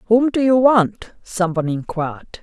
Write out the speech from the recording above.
"Whom do you want?" someone inquired.